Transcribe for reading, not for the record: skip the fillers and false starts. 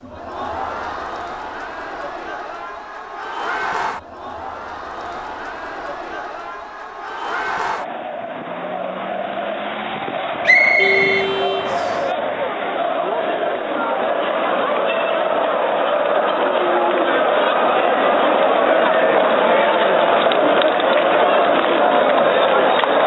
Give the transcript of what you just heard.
(no speech)